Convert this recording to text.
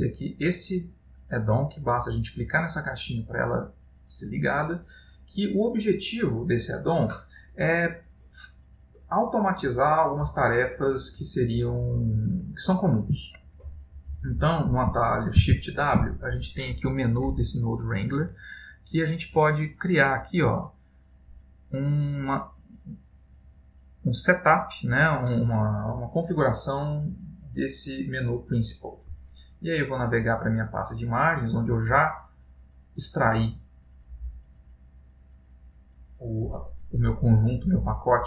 aqui, esse é add-on, que basta a gente clicar nessa caixinha para ela ser ligada, que o objetivo desse add-on é automatizar algumas tarefas que são comuns. Então, no atalho Shift-W, a gente tem aqui o menu desse Node Wrangler, que a gente pode criar aqui, ó, um setup, né, uma configuração desse menu principal. E aí eu vou navegar para a minha pasta de imagens, onde eu já extraí o meu conjunto, meu pacote